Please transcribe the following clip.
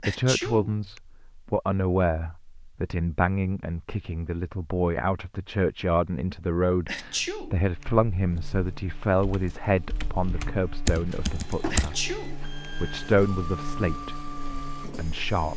The churchwardens were unaware that in banging and kicking the little boy out of the churchyard and into the road, they had flung him so that he fell with his head upon the curbstone of the footpath, which stone was of slate and sharp.